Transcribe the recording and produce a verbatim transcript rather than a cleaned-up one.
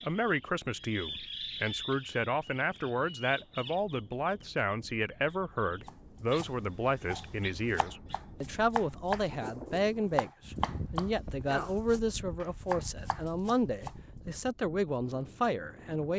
"A Merry Christmas to you," and Scrooge said often afterwards that, of all the blithe sounds he had ever heard, those were the blithest in his ears. They travelled with all they had, bag and baggage, and yet they got over this river aforesaid, and on Monday they set their wigwams on fire, and away